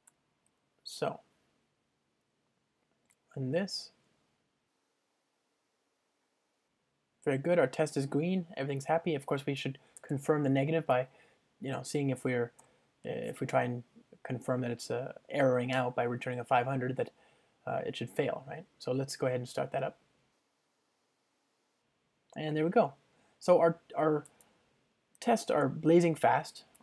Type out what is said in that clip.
So on this, very good, our test is green, everything's happy. Of course we should confirm the negative by seeing if we try and confirm that it's erroring out by returning a 500, that it should fail, right? So let's go ahead and start that up. And there we go. So our tests are blazing fast.